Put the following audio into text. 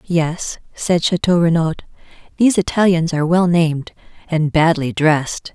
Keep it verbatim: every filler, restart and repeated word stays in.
"Yes," said Chateau Renaud. "These Italians are well named and badly dressed."